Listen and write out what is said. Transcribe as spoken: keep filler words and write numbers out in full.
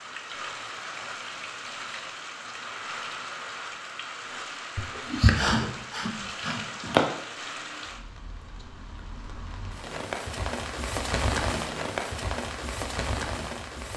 (no speech)